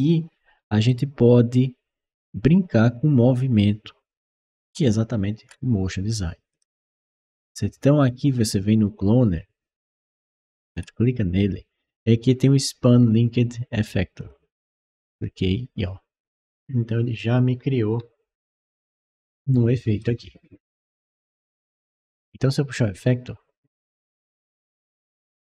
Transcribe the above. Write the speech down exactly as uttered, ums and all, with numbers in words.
E a gente pode brincar com o movimento, que é exatamente o Motion Design. Então aqui você vem no Cloner, você clica nele, e aqui tem o Span Linked Effector. Cliquei e ó. Então ele já me criou no efeito aqui. Então se eu puxar o Effector,